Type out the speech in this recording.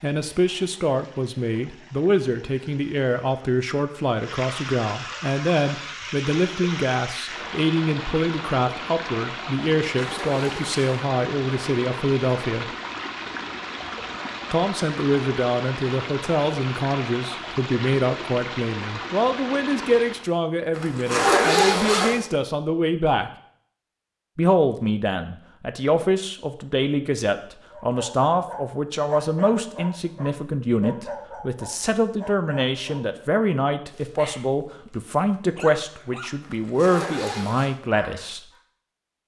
An auspicious start was made, the Wizard taking the air after a short flight across the ground, and then, with the lifting gas aiding in pulling the craft upward, the airship started to sail high over the city of Philadelphia. Tom sent the Wizard down until the hotels and cottages could be made out quite plainly. Well, the wind is getting stronger every minute, and will be against us on the way back. Behold me then, at the office of the Daily Gazette, on the staff of which I was a most insignificant unit, with the settled determination that very night, if possible, to find the quest which should be worthy of my Gladys.